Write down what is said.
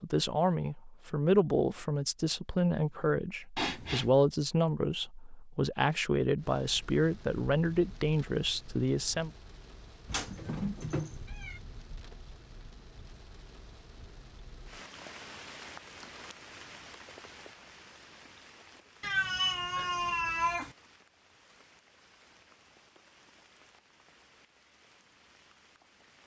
but this army, formidable from its discipline and courage, as well as its numbers, was actuated by a spirit that rendered it dangerous to the assembly.